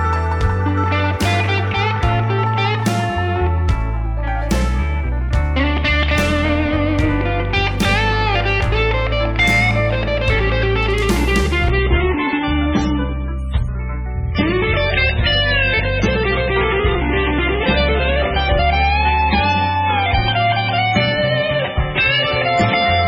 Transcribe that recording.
(no speech)